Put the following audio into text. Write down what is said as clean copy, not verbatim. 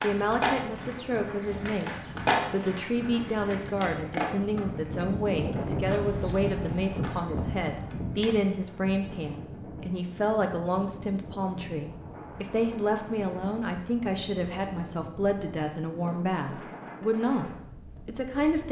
The Amalekite met the stroke with his mace, but the tree beat down his guard and, descending with its own weight, together with the weight of the mace upon his head, beat in his brain pan, and he fell like a long-stemmed palm tree. If they had left me alone, I think I should have had myself bled to death in a warm bath. Would not. It's a kind of thing